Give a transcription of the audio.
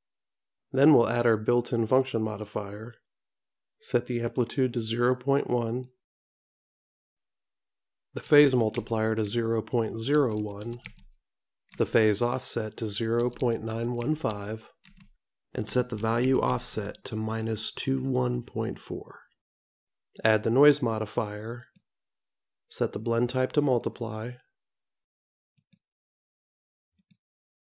Then we'll add our built-in function modifier, set the amplitude to 0.1, the phase multiplier to 0.01, the phase offset to 0.915, and set the value offset to -21.4. Add the noise modifier, set the blend type to multiply,